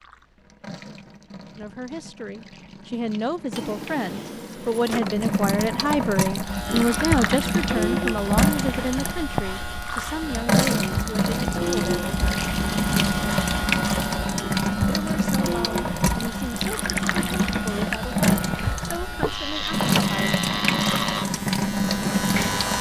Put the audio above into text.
Of her history. She had no visible friends but what had been acquired at Highbury, and was now just returned from a long visit in the country to some young ladies who had been at school there with her. They were so well, and he seemed so comfortable without a work, so constantly occupied.